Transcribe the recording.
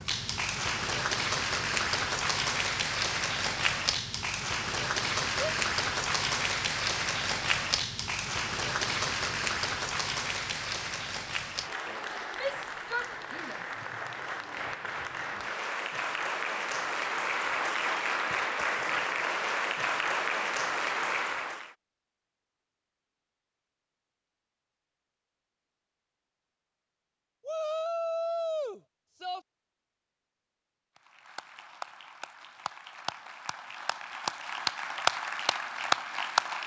(no speech)